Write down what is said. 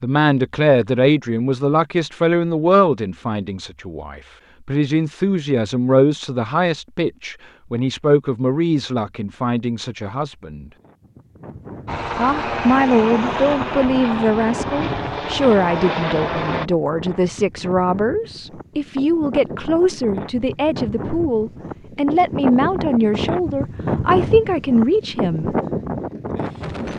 The man declared that Adrian was the luckiest fellow in the world in finding such a wife, but his enthusiasm rose to the highest pitch when he spoke of Marie's luck in finding such a husband. "Ah, my lord, don't believe the rascal. Sure I didn't open the door to the 6 robbers. If you will get closer to the edge of the pool and let me mount on your shoulder, I think I can reach him."